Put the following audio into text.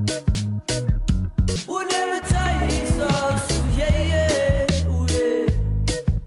(no speech)